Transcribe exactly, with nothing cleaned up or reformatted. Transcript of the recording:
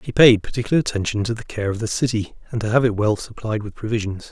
He paid particular attention to the care of the city, and to have it well supplied with provisions.